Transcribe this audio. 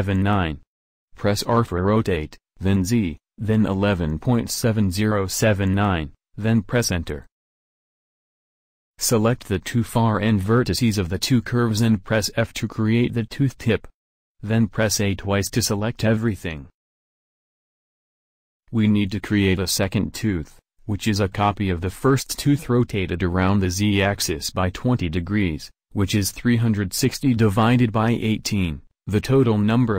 9. Press R for rotate, then Z, then 11.7079, then press Enter. Select the two far end vertices of the two curves and press F to create the tooth tip. Then press A twice to select everything. We need to create a second tooth, which is a copy of the first tooth rotated around the Z-axis by 20 degrees, which is 360 divided by 18, the total number